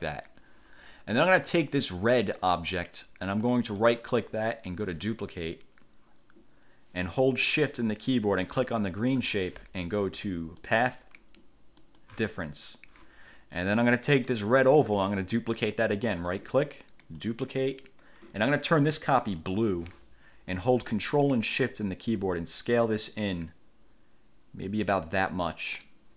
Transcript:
that. And then I'm going to take this red object and I'm going to right click that and go to duplicate and hold shift in the keyboard and click on the green shape and go to path difference. And then I'm going to take this red oval, I'm going to duplicate that again, right click, duplicate, and I'm going to turn this copy blue and hold Control and Shift in the keyboard and scale this in maybe about that much.